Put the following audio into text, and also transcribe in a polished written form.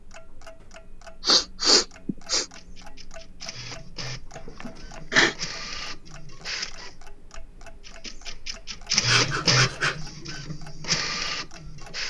(no speech)